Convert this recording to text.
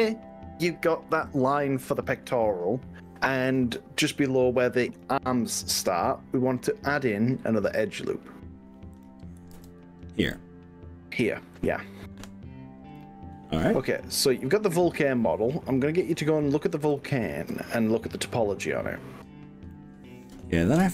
you've got that line for the pectoral, and just below where the arms start, we want to add in another edge loop. Here, yeah. All right. Okay, so you've got the Vulcan model. I'm going to get you to go and look at the Vulcan and look at the topology on it. Yeah, then I